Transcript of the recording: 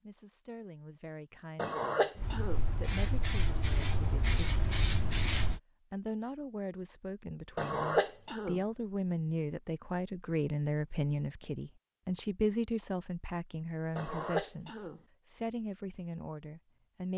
Mrs. Sterling was very kind to her, but never treated her as she did Kitty. And though not a word was spoken between them, the elder women knew that they quite agreed in their opinion of Kitty. And she busied herself in packing her own possessions, setting everything in order, and